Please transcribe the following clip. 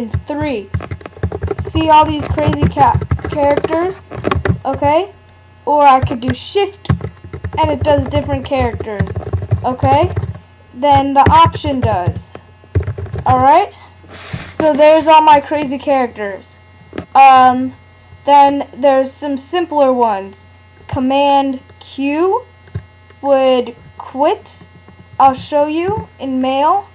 3. See all these crazy characters? Okay? Or I could do shift and it does different characters. Okay? Then the option does. Alright? So there's all my crazy characters. Then there's some simpler ones. Command Q would quit. I'll show you in mail.